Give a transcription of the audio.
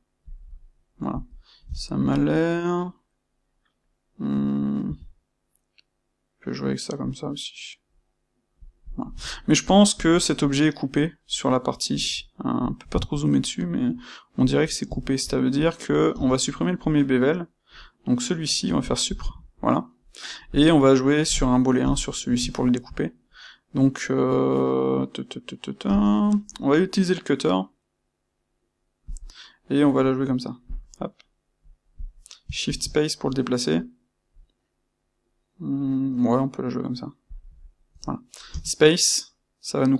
Voilà. Ça m'a l'air... Je peux jouer avec ça comme ça aussi. Voilà. Mais je pense que cet objet est coupé sur la partie. On peut pas trop zoomer dessus, mais on dirait que c'est coupé. Ça veut dire que on va supprimer le premier bevel. Donc celui-ci, on va faire supr. Voilà. Et on va jouer sur un booléen sur celui-ci pour le découper. Donc, on va utiliser le cutter. Et on va la jouer comme ça. Hop. Shift space pour le déplacer. Ouais, on peut la jouer comme ça. Voilà. Space, ça va nous